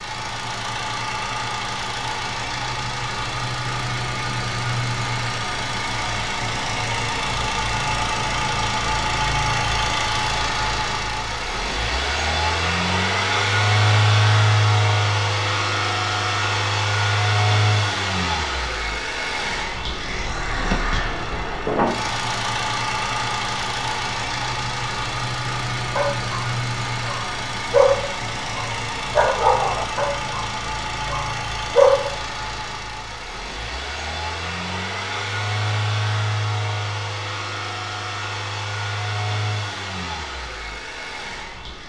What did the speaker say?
(no speech)